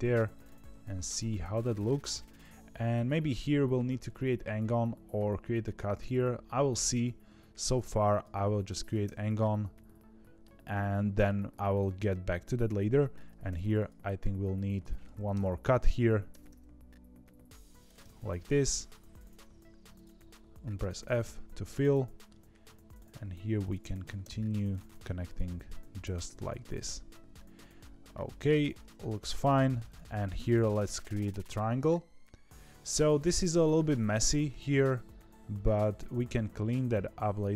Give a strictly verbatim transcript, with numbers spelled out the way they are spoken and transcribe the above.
there and see how that looks. And maybe here we'll need to create Angon or create a cut here. I will see. So far I will just create Angon and then I will get back to that later. And here I think we'll need one more cut here like this, and press F to fill, and here we can continue connecting just like this. Okay, looks fine. And here let's create a triangle. So this is a little bit messy here, but we can clean that up later.